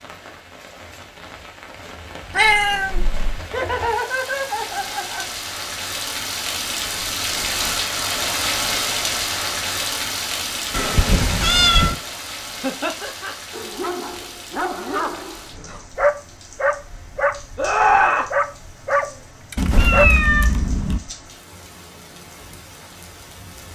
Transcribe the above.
(no speech)